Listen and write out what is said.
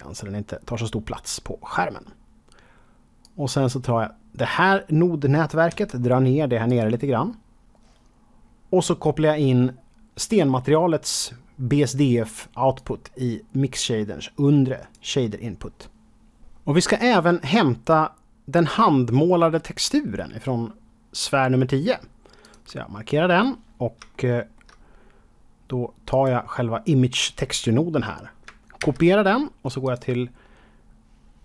så den inte tar så stor plats på skärmen. Och sen så tar jag det här nodnätverket, drar ner det här nere lite grann. Och så kopplar jag in stenmaterialets BSDF output i mixshaderns undre shader input. Och vi ska även hämta den handmålade texturen ifrån sfär nummer 10. Så jag markerar den och då tar jag själva image texture-noden här. Kopierar den och så går jag till